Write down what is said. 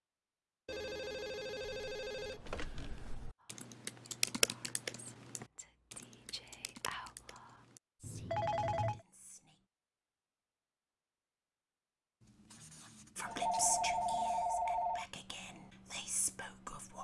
From lips to ears and back again, they spoke of what